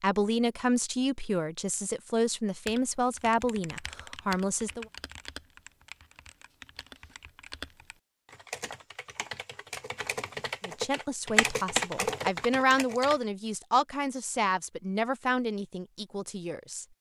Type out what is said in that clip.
Abilena comes to you pure, just as it flows from the famous wells of Abilena. Harmless is the... gentlest way possible. I've been around the world and have used all kinds of salves, but never found anything equal to yours.